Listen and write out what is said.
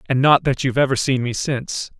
and not that you've ever seen me since.